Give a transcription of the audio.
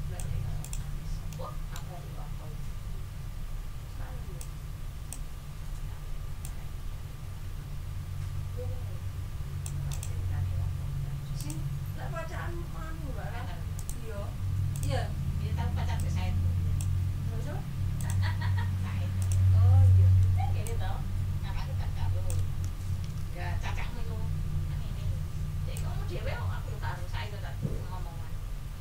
(no speech)